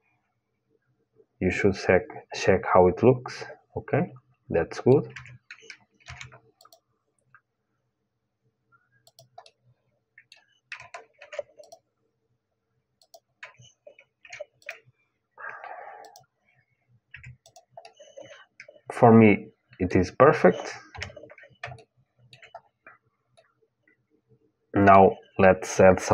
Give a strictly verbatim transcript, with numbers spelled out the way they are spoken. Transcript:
you should check check how it looks. Okay, that's good. For me, it is perfect. Now let's add some